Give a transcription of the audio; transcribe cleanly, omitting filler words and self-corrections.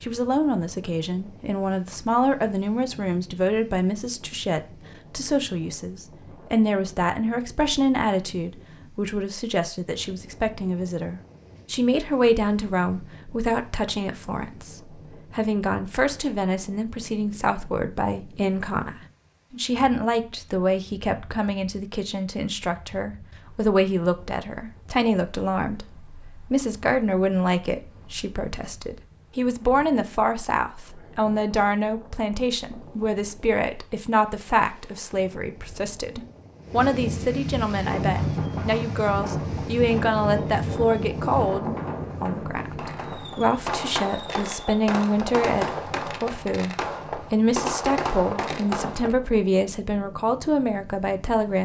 She was alone on this occasion, in one of the smaller of the numerous rooms devoted by Mrs. Touchett to social uses, and there was that in her expression and attitude which would have suggested that she was expecting a visitor. She made her way down to Rome without touching at Florence, having gone first to Venice and then proceeding southward by Ancona. She hadn't liked the way he kept coming into the kitchen to instruct her, or the way he looked at her. Tiny looked alarmed. Mrs. Gardiner wouldn't like it, she protested. He was born in the far south, on the d'Arnault plantation, where the spirit, if not the fact, of slavery persisted. One of these city gentlemen, I bet. Now you girls, you ain't gonna let that floor get cold on the ground. Ralph Touchett was spending winter at Corfu, and Mrs. Stackpole, in the September previous, had been recalled to America by a telegram